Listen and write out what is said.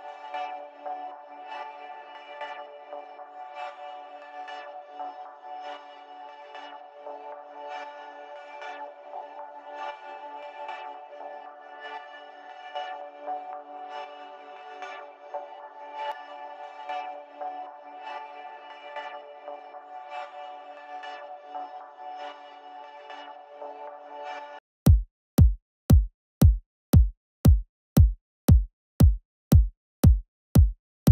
(no speech)